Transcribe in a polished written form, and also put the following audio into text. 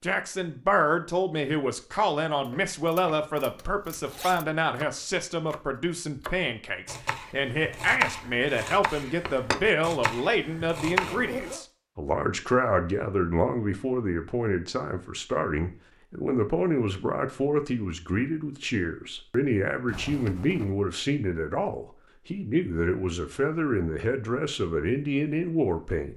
Jackson Bird told me he was calling on Miss Willella for the purpose of finding out her system of producing pancakes, and he asked me to help him get the bill of lading of the ingredients. A large crowd gathered long before the appointed time for starting, and when the pony was brought forth, he was greeted with cheers. If any average human being would have seen it at all, he knew that it was a feather in the headdress of an Indian in war paint.